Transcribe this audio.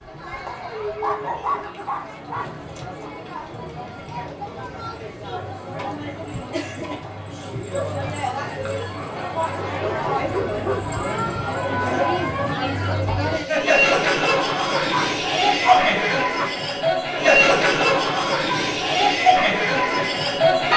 (no speech)